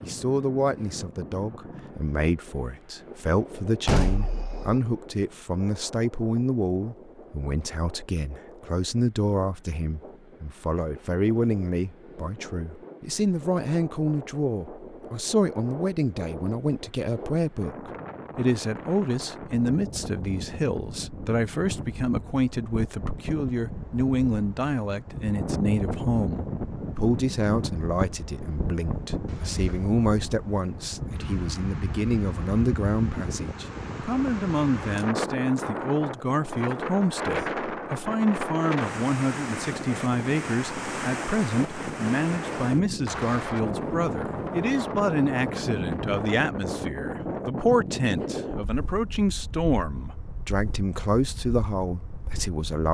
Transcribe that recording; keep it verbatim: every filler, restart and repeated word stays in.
He saw the whiteness of the dog and made for it, felt for the chain, unhooked it from the staple in the wall, and went out again, closing the door after him, and followed very willingly by True. It's in the right-hand corner drawer. I saw it on the wedding day when I went to get her prayer book. It is at Otis, in the midst of these hills, that I first become acquainted with the peculiar New England dialect in its native home. Pulled it out and lighted it and blinked, perceiving almost at once that he was in the beginning of an underground passage. Prominent among them stands the old Garfield homestead, a fine farm of one hundred sixty-five acres, at present managed by Missus Garfield's brother. It is but an accident of the atmosphere, the portent of an approaching storm, dragged him close to the hole, that it was a